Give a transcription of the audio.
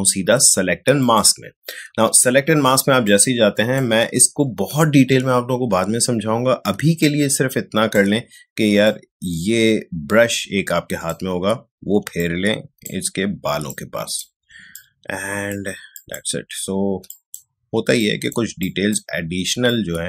सीधा select and mask में। Now select and mask में आप जैसे ही जाते हैं, मैं इसको बहुत डिटेल में आप लोगों को बाद में समझाऊंगा। अभी के लिए सिर्फ इतना कर लें कि यार ये ब्रश एक आपके हाथ में होगा, वो फेर लें इसके बालों के पास एंड दैट्स इट। सो होता ही है कि कुछ डिटेल्स एडिशनल जो है